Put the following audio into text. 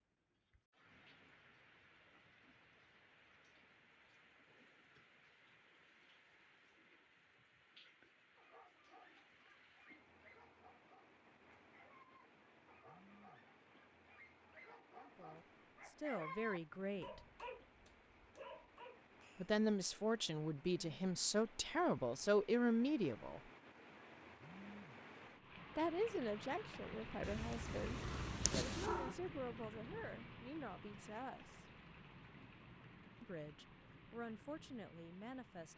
Still very great. But then the misfortune would be to him so terrible, so irremediable. That is an objection, replied her husband. What is not insuperable to her need not be to us. Bridge were unfortunately manifestly